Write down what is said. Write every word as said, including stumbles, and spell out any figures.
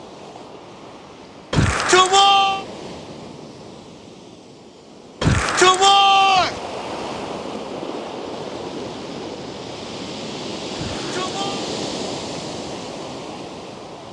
Two more! Two more! Two more!